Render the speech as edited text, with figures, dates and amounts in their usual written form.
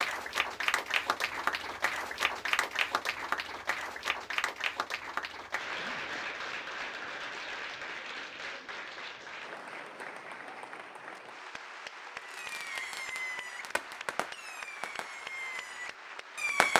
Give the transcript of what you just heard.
(no speech)